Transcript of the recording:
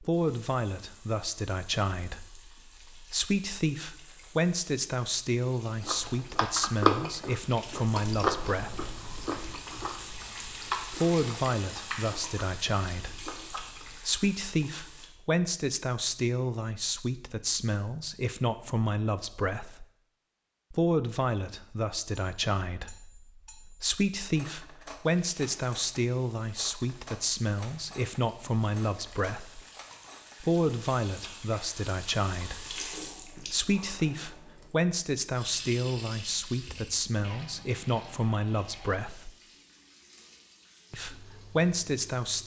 Forward violet, thus did I chide. Sweet thief, whence didst thou steal thy sweet that smells, if not from my love's breath? Forward violet, thus did I chide. Sweet thief, whence didst thou steal thy sweet that smells, if not from my love's breath? Forward violet, thus did I chide. Sweet thief, whence didst thou steal thy sweet that smells, if not from my love's breath? Forward violet, thus did I chide. Sweet thief, whence didst thou steal thy sweet that smells, if not from my love's breath? Whence didst thou steal